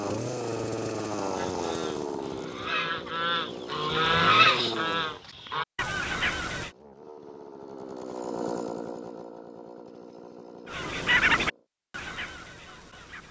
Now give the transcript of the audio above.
(no speech)